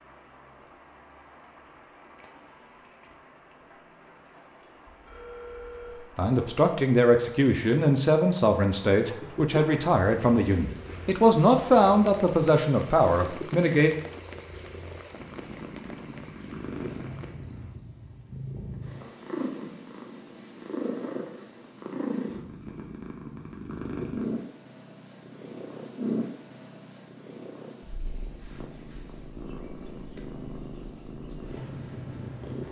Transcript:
and obstructing their execution in 7 sovereign states which had retired from the Union. It was not found that the possession of power mitigate.